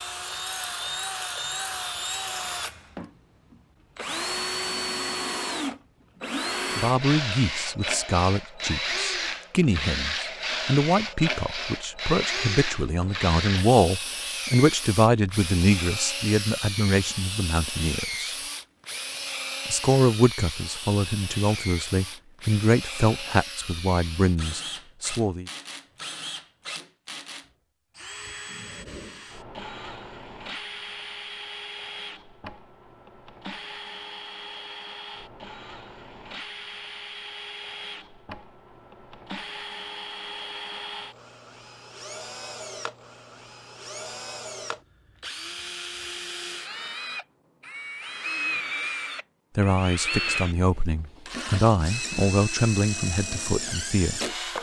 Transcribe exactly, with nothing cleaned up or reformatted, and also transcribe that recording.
Barbary geese with scarlet cheeks, guinea hens, and a white peacock which perched habitually on the garden wall, and which divided with the negress the ad- admiration of the mountaineers. A score of woodcutters followed him tumultuously in great felt hats with wide brims, swarthy. Their eyes fixed on the opening, and I, although trembling from head to foot in fear,